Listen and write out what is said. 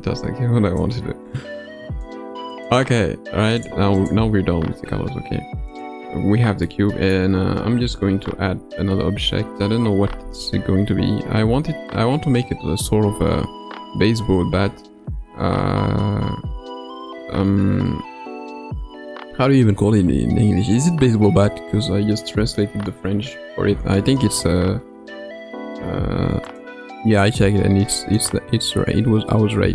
doesn't care what I want to do. Okay, alright, now we're done with the colors. Okay, we have the cube, and I'm just going to add another object. I don't know what it's going to be. I want to make it a sort of a baseball bat. How do you even call it in English? Is it baseball bat? Because I just translated the French for it. I think it's yeah, I checked it and it's right. I was right.